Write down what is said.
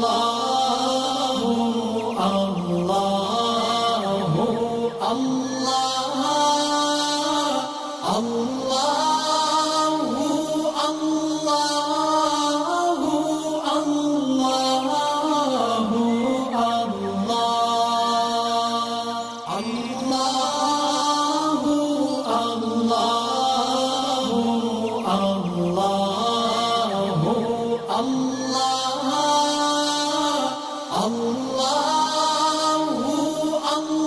(no speech)